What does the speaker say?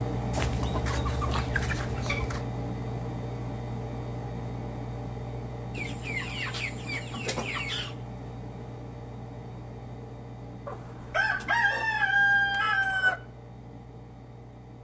(no speech)